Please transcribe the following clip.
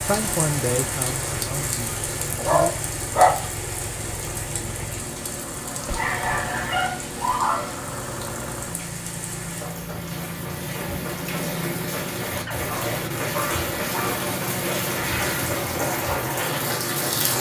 Time one day comes along.